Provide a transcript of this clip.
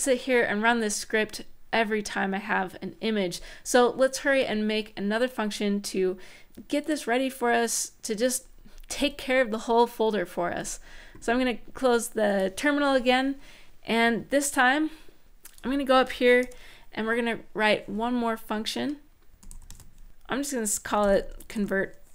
sit here and run this script every time I have an image. So let's hurry and make another function to get this ready for us to just take care of the whole folder for us. So I'm going to close the terminal again, and this time I'm going to go up here and we're going to write one more function. I'm just going to call it convert